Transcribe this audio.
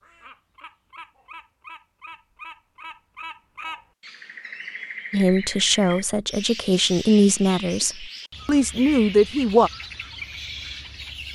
Him to show such education in these matters. At least knew that he was.